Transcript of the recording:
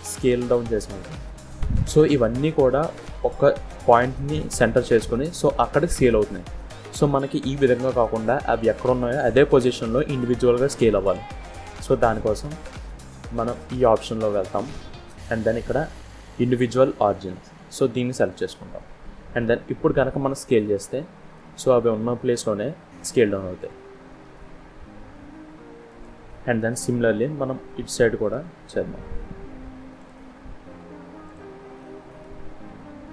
Scale down చేసాము. So ఇవన్నీ కూడా ఒక పాయింట్ని సెంటర్ చేసుకుని సో అక్కడికి స్కేల్ అవుతున్నాయి. సో మనకి ఈ విధంగా కాకుండా అవి ఎక్కడ ఉన్నాయో అదే పొజిషన్లో ఇండివిజువల్గా స్కేల్ అవ్వాలి. సో దానికోసం మనం ఈ ఆప్షన్లో వెళ్తాం అండ్ దెన్ ఇక్కడ ఇండివిజువల్ ఆరిజిన్స్, సో దీన్ని సెలెక్ట్ చేసుకుంటాం. అండ్ దెన్ ఇప్పుడు కనుక మనం స్కేల్ చేస్తే సో అవి ఉన్న ప్లేస్లోనే స్కేల్ డౌన్ అవుతాయి. అండ్ దెన్ సిమిలర్లీ మనం ఇటు సైడ్ కూడా చేద్దాం.